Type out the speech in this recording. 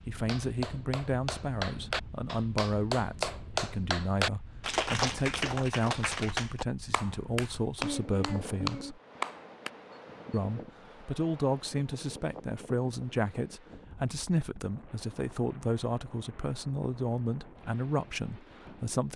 He feigns that he can bring down sparrows and unburrow rats. He can do neither, and he takes the boys out on sporting pretences into all sorts of suburban fields. Rum, but all dogs seem to suspect their frills and jackets, and to sniff at them as if they thought those articles of personal adornment and eruption as something